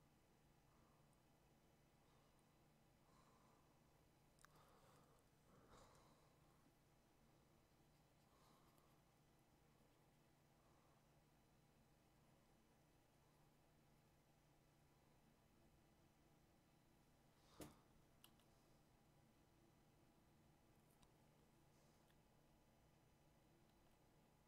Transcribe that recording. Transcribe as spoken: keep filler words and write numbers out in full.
(no speech)